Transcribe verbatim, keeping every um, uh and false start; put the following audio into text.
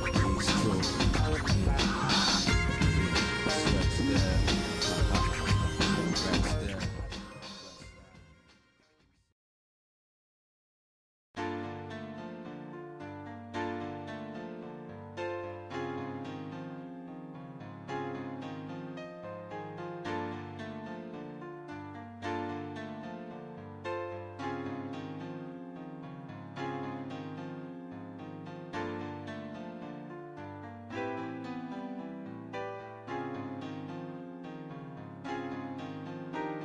(no speech)